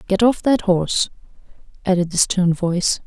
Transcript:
"Get off that horse," added the stern voice.